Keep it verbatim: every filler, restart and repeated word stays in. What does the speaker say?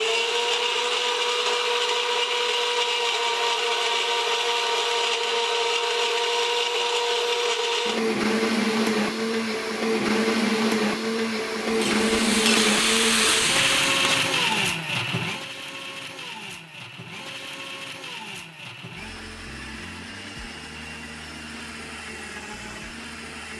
(no speech)